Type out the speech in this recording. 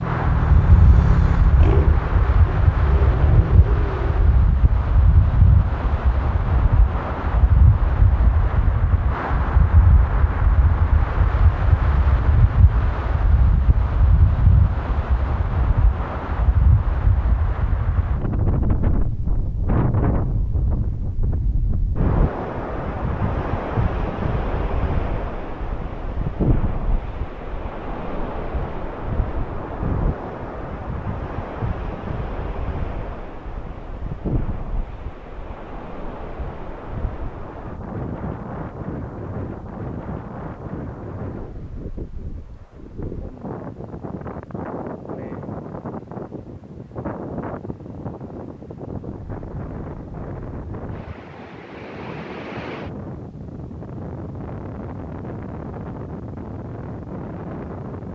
(no speech)